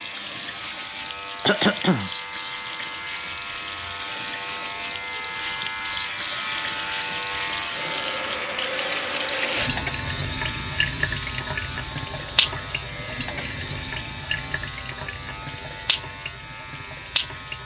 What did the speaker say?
(no speech)